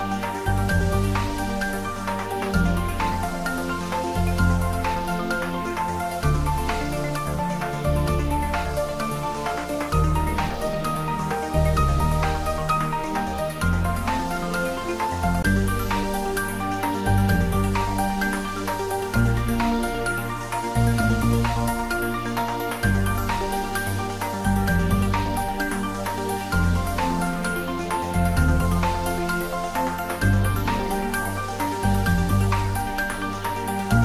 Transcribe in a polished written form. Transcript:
(no speech)